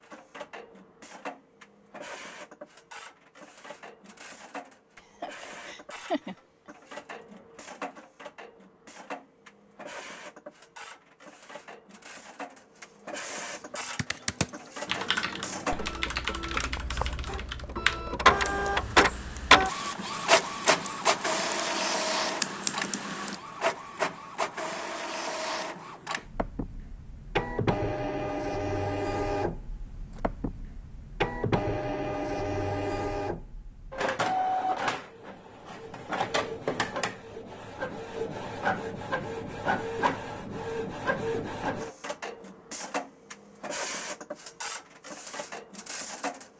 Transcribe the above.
(no speech)